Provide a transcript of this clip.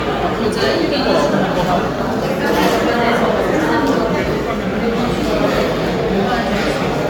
(no speech)